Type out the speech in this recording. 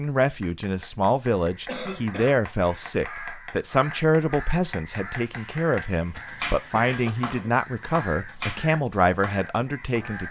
refuge in a small village, he there fell sick. That some charitable peasants had taken care of him, but finding he did not recover, a camel driver had undertaken to